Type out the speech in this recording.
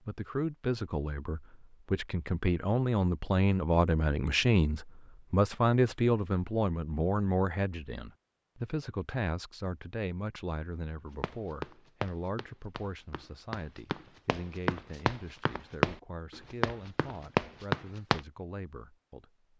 But the crude physical labor, which can compete only on the plane of automatic machines, must find its field of employment more and more hedged in. The physical tasks are today much lighter than ever before, and a larger proportion of society is engaged in industries that require skill and thought rather than physical labor.